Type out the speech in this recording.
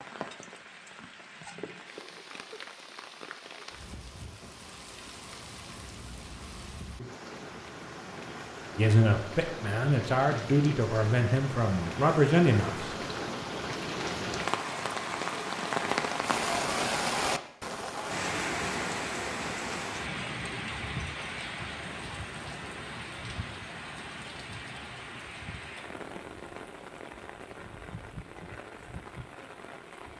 He isn't a fit man. It's our duty to prevent him from representing us.